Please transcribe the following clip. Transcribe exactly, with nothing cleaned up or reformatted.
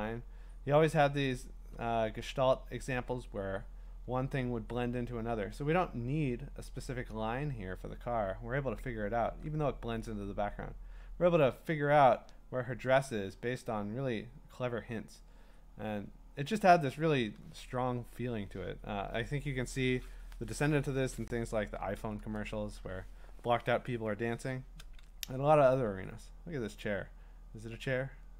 You always have these uh, Gestalt examples where one thing would blend into another. So we don't need a specific line here for the car. We're able to figure it out, even though it blends into the background. We're able to figure out where her dress is based on really clever hints. And it just had this really strong feeling to it. Uh, I think you can see the descendant of this in things like the iPhone commercials where blocked out people are dancing, and a lot of other arenas. Look at this chair. Is it a chair?